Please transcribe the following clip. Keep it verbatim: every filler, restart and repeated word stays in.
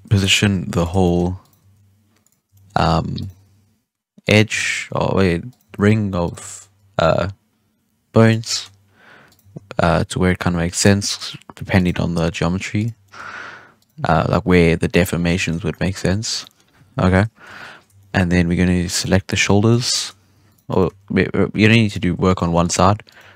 position the whole um, edge or wait, ring of uh, bones uh, to where it kind of makes sense depending on the geometry, uh, like where the deformations would make sense. Okay, and then we're going to select the shoulders, or we, we only need to do work on one side.